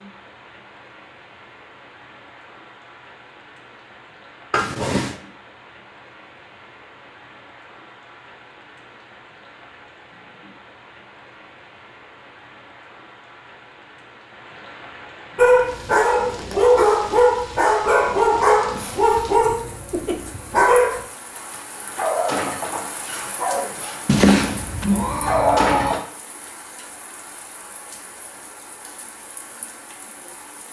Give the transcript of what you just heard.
(no speech)